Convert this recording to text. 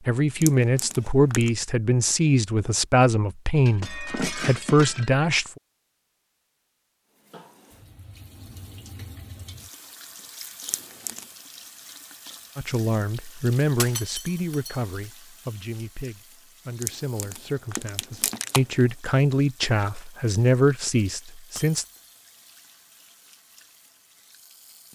Every few minutes the poor beast had been seized with a spasm of pain, had first dashed forward. Much alarmed, remembering the speedy recovery of Jimmy Pig under similar circumstances. Natured kindly chaff has never ceased since